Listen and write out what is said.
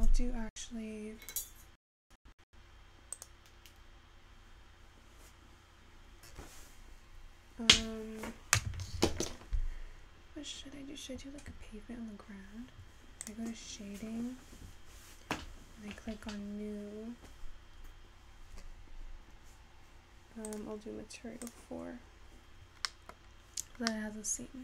I'll do actually what should I do? Should I do like a pavement on the ground? I go to shading and I click on new. I'll do material 4. That has a seam.